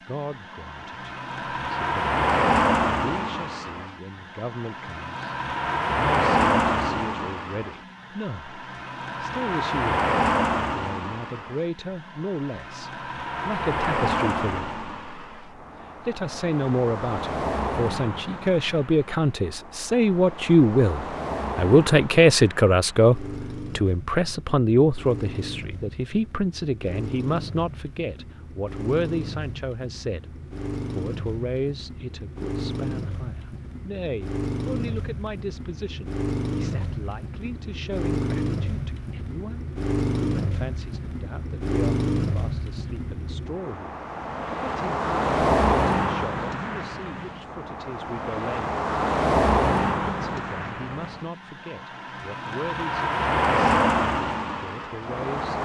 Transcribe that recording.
God grant it. We shall see when the government comes. I seem to see it already. No, stay as you are. You're neither greater nor less, like a tapestry figure. Let us say no more about it, for Sanchica shall be a countess. Say what you will. I will take care, said Carrasco, to impress upon the author of the history that if he prints it again, he must not forget what worthy Sancho has said, for it will raise it a good span higher. Nay, only look at my disposition. Is that likely to show ingratitude to anyone? One fancies no doubt that we are fast asleep in the straw room. Let him show, and he will see which foot it is we go laying. He must not forget what worthy Sancho has said, for it will raise